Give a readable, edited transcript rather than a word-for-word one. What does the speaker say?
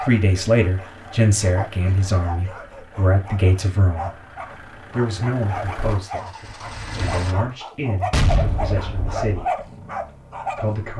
3 days later, Genseric and his army were at the gates of Rome. There was no one to oppose them, and they marched in to the possession of the city, called the